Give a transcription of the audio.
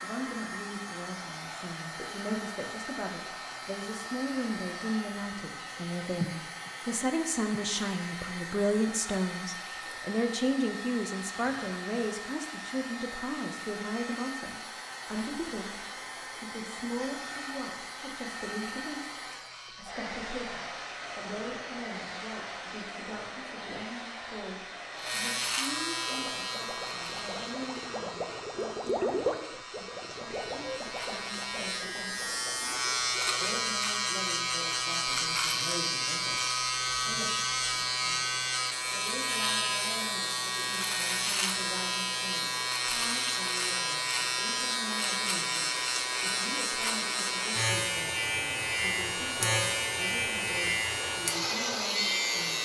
I'm going to read the writing you notice that just above it there is a small window dimly lighted from within. The setting sun was shining upon the brilliant stones, and their changing hues and sparkling rays caused the children to pause to admire them also. Under the roof, something small and white had just beneath the roof. A scattered paper, a low hand white against the darkness of the end floor, and a huge